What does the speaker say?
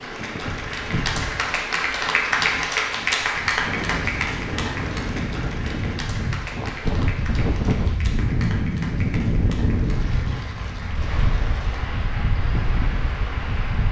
(no speech)